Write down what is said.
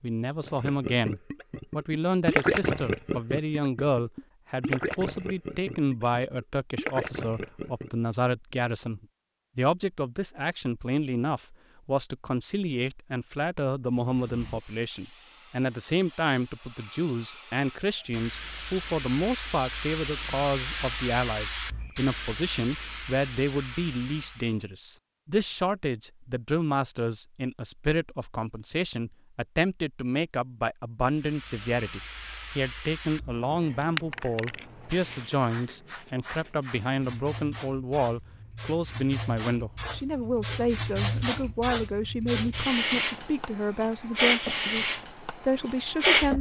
We never saw him again, but we learned that his sister, a very young girl, had been forcibly taken by a Turkish officer of the Nazareth garrison. The object of this action, plainly enough, was to conciliate and flatter the Mohammedan population, and at the same time to put the Jews and Christians, who for the most part favor the cause of the Allies, in a position where they would be least dangerous. This shortage the drill masters, in a spirit of compensation, attempted to make up by abundant severity. He had taken a long bamboo pole, pierced the joints, and crept up behind a broken old wall close beneath my window. She never will say so, and a good while ago she made me promise not to speak to her about it again. There shall be sugar candy